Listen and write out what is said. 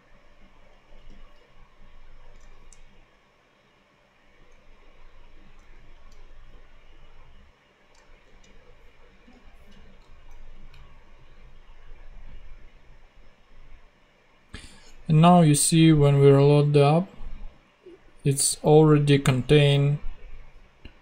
And now you see when we reload the app, it's already contain